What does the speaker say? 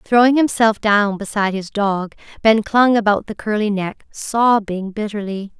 Throwing himself down beside his dog, Ben clung about the curly neck, sobbing bitterly.